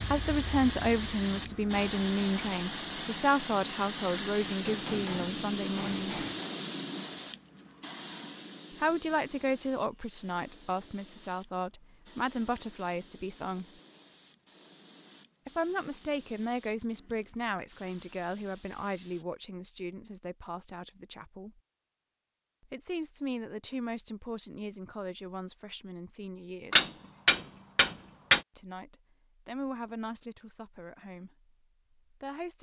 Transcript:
As the return to Overton was to be made in the noon train, the Southard household rose in good feeling on Sunday morning. "How would you like to go to the opera tonight?" asked Mr. Southard. "Madame Butterfly is to be sung." "If I'm not mistaken, there goes Miss Briggs now," exclaimed a girl who had been idly watching the students as they passed out of the chapel. It seems to me that the two most important years in college are one's freshman and senior years. Tonight. Then we will have a nice little supper at home. Their hostess